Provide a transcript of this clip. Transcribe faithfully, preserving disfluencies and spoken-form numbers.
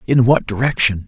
In what direction?